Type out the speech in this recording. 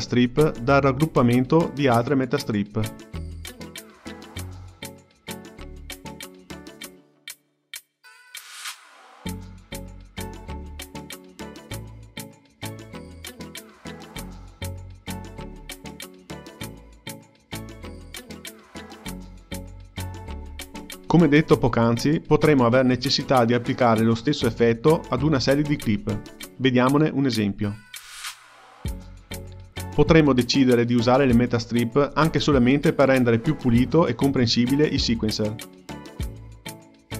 strip dal raggruppamento di altre metastrip. Come detto poc'anzi, potremo aver necessità di applicare lo stesso effetto ad una serie di clip. Vediamone un esempio. Potremo decidere di usare le metastrip anche solamente per rendere più pulito e comprensibile il sequencer.